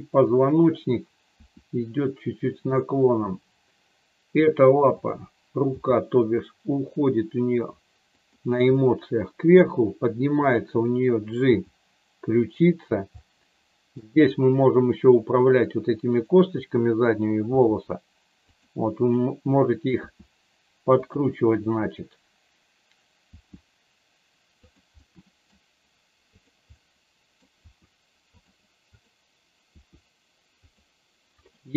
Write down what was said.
позвоночник идет чуть-чуть с наклоном. Эта лапа, рука, то бишь, уходит у нее на эмоциях кверху, поднимается у нее G, ключица. Здесь мы можем еще управлять вот этими косточками задними волоса. Вот вы можете их подкручивать, значит.